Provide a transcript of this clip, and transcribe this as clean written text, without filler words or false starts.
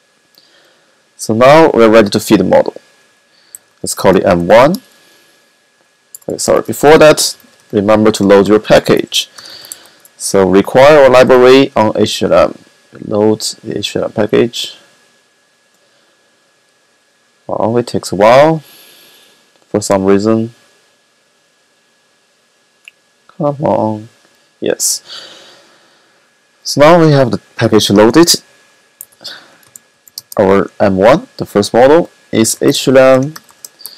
So now we're ready to feed the model. Let's call it M1. Sorry, before that, remember to load your package. So require a library on HLM. Load the HLM package. Well, it takes a while for some reason. Come on. Yes. So now we have the package loaded. Our M1, the first model, is HLM